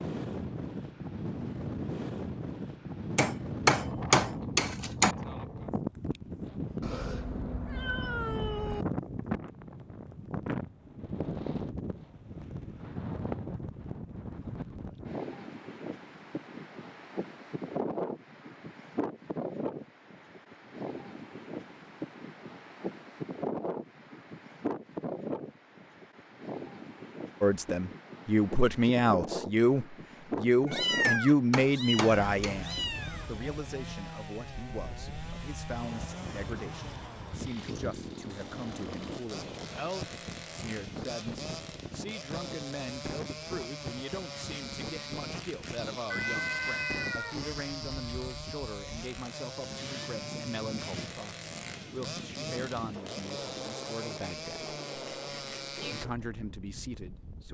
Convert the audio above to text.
Towards them. You put me out. And you made me what I am. The realization of what he was, of his foulness and degradation, seemed just to have come to him coolly. Well, sneered Sadness, see drunken men tell the truth, and you don't seem to get much guilt out of our young friend. I threw the reins on the mule's shoulder and gave myself up to regrets and melancholy thoughts, whilst she fared on with me over the eastward of Baghdad. I conjured him to be seated, so